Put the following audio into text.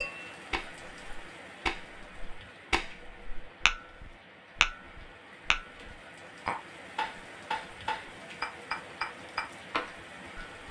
(no speech)